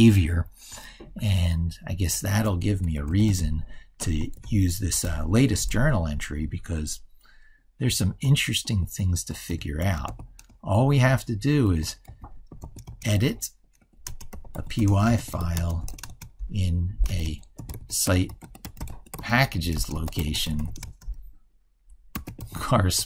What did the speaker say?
behavior. And I guess that'll give me a reason to use this latest journal entry, because there's some interesting things to figure out. All we have to do is edit a PY file in a site packages location